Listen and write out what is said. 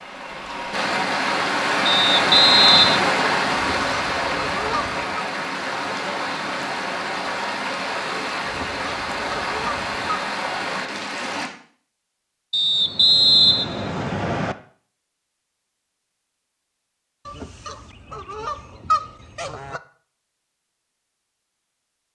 (no speech)